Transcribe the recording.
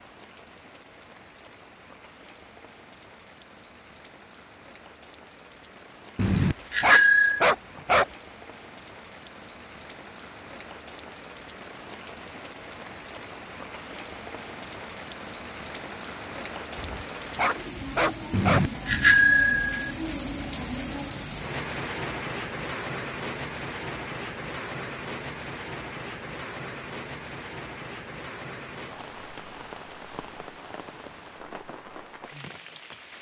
(no speech)